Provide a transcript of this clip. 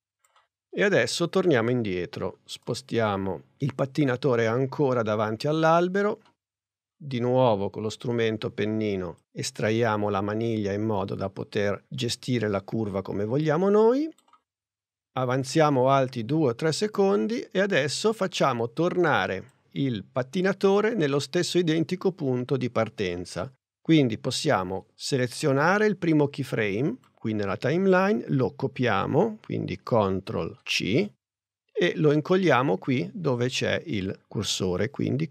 E adesso torniamo indietro, spostiamo il pattinatore ancora davanti all'albero, di nuovo con lo strumento pennino estraiamo la maniglia in modo da poter gestire la curva come vogliamo noi, avanziamo altri 2 o 3 secondi e adesso facciamo tornare il pattinatore nello stesso identico punto di partenza. Quindi possiamo selezionare il primo keyframe, qui nella timeline, lo copiamo, quindi CTRL C, e lo incolliamo qui dove c'è il cursore, quindi